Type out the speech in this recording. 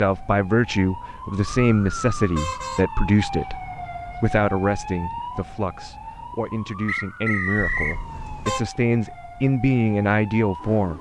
of by virtue of the same necessity that produced it, without arresting the flux or introducing any miracle. It sustains in being an ideal form.